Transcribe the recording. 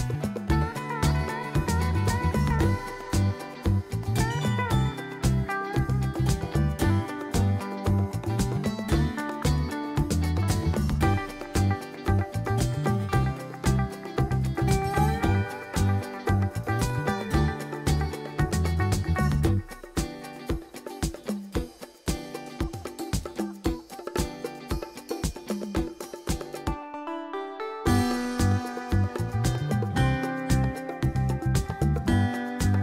(no speech)